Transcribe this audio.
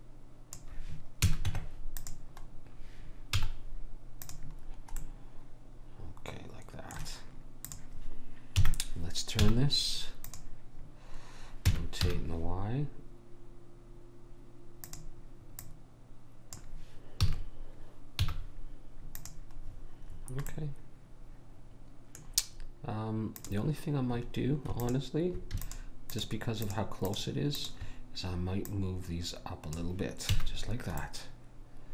Okay, like that. Let's turn this, rotate in the Y. Okay. The only thing I might do, honestly, just because of how close it is I might move these up a little bit, just like that.